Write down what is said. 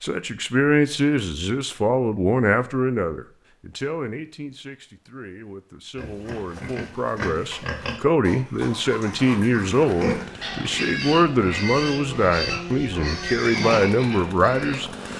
Such experiences as this followed one after another, until in 1863, with the Civil War in full progress, Cody, then 17 years old, received word that his mother was dying. Carried by a number of riders,